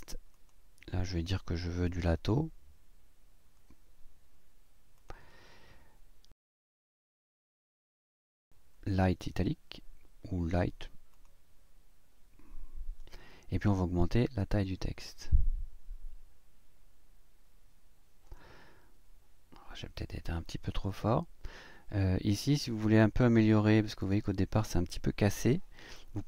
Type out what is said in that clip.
Là, je vais dire que je veux du lato. Light italique ou light. Et puis on va augmenter la taille du texte. J'ai peut-être été un petit peu trop fort. Ici, si vous voulez un peu améliorer, parce que vous voyez qu'au départ c'est un petit peu cassé, vous